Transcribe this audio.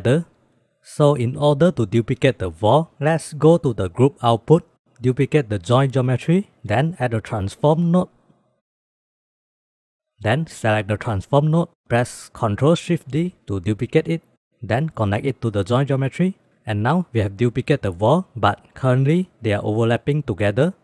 So in order to duplicate the wall, let's go to the group output, duplicate the joint geometry, then add a transform node. Then select the transform node, press Ctrl+Shift+D to duplicate it, then connect it to the joint geometry. And now we have duplicated the wall, but currently they are overlapping together.